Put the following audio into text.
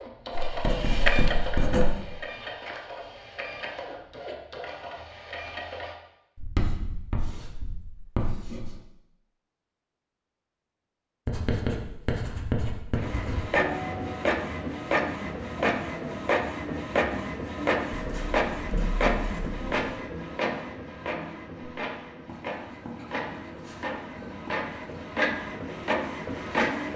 (no speech)